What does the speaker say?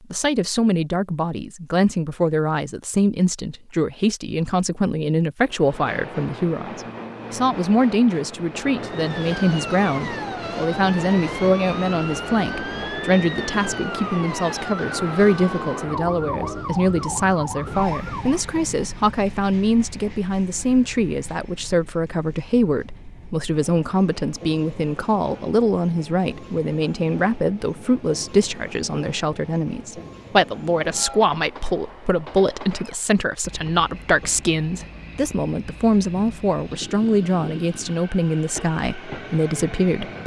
The sight of so many dark bodies glancing before their eyes at the same instant drew a hasty and consequently an ineffectual fire from the Hurons. He saw it was more dangerous to retreat than to maintain his ground, while they found his enemy throwing out men on his flank, which rendered the task of keeping themselves covered so very difficult to the Delawares, as nearly to silence their fire. In this crisis, Hawkeye found means to get behind the same tree as that which served for a cover to Hayward, most of his own combatants being within call, a little on his right, where they maintained rapid, though fruitless, discharges on their sheltered enemies. By the Lord, a squaw might put a bullet into the center of such a knot of dark skins. At this moment, the forms of all four were strongly drawn against an opening in the sky, and they disappeared.